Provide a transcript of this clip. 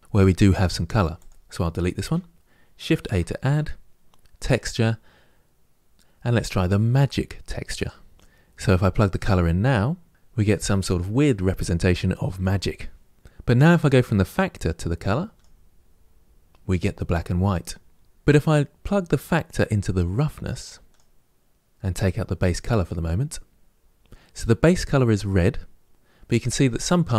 where we do have some color. So I'll delete this one, Shift A to add, texture, and let's try the magic texture. So if I plug the color in now, we get some sort of weird representation of magic. But now if I go from the factor to the color, we get the black and white. But if I plug the factor into the roughness and take out the base color for the moment, so the base color is red, but you can see that some parts